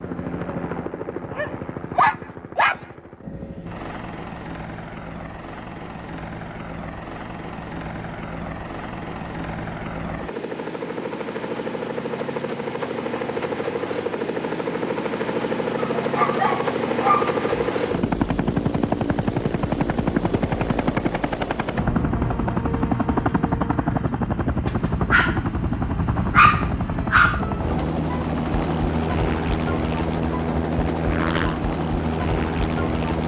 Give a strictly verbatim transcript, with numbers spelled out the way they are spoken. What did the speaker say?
(no speech)